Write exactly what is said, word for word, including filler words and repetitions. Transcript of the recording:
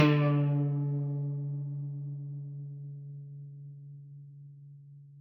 (no speech)